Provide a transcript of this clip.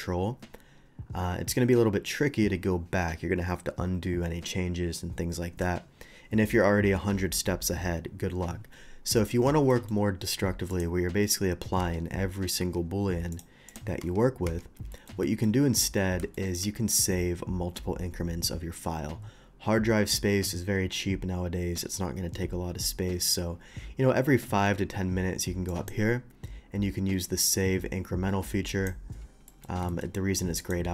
control, it's going to be a little bit tricky to go back. You're going to have to undo any changes and things like that. And if you're already 100 steps ahead, good luck. So if you want to work more destructively, where you're basically applying every single Boolean that you work with, what you can do instead is you can save multiple increments of your file. Hard drive space is very cheap nowadays. It's not going to take a lot of space. So, you know, every 5 to 10 minutes you can go up here and you can use the save incremental feature. The reason it's grayed out